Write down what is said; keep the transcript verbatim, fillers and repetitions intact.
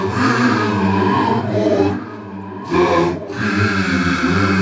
(no speech)